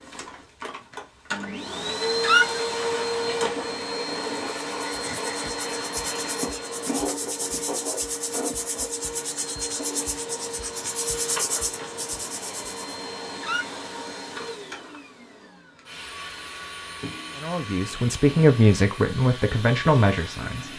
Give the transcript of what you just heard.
Use when speaking of music written with the conventional measure signs.